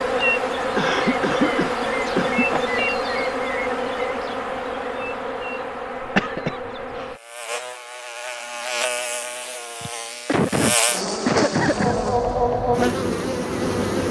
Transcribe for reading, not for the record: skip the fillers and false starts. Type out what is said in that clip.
(no speech)